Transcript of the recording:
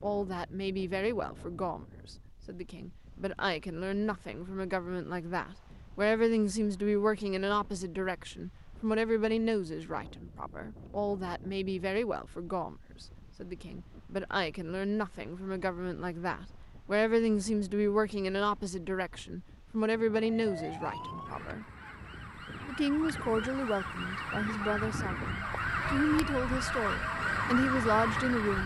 "All that may be very well for commoners," said the king, "but I can learn nothing from a government like that, where everything seems to be working in an opposite direction from what everybody knows is right and proper." "All that may be very well for commoners," said the king, "but I can learn nothing from a government like that, where everything seems to be working in an opposite direction from what everybody knows is right and proper." The king was cordially welcomed by his brother Sauron, to whom he told his story, and he was lodged in a room